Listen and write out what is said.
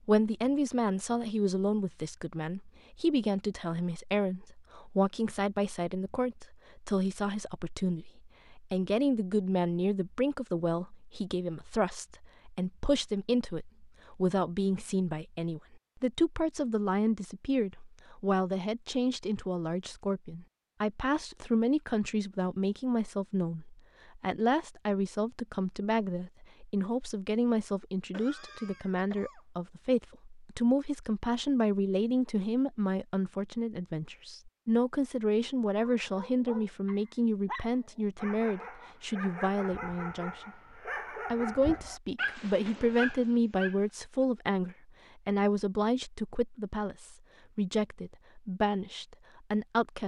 When the envious man saw that he was alone with this good man, he began to tell him his errand, walking side by side in the court, till he saw his opportunity, and getting the good man near the brink of the well, he gave him a thrust, and pushed him into it, without being seen by anyone. The 2 parts of the lion disappeared, while the head changed into a large scorpion. I passed through many countries without making myself known. At last I resolved to come to Baghdad, in hopes of getting myself introduced to the commander of the faithful, to move his compassion by relating to him my unfortunate adventures. No consideration whatever shall hinder me from making you repent your temerity, should you violate my injunction. I was going to speak, but he prevented me by words full of anger, and I was obliged to quit the palace, rejected, banished, an outcast